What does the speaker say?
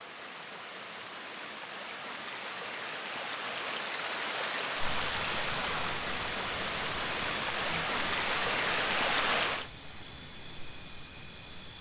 (no speech)